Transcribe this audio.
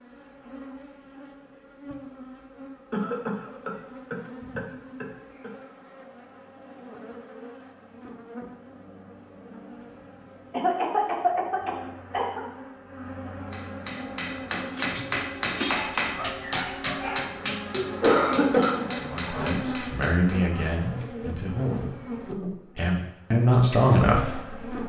Once, marry me again? And to whom? Am I not strong enough?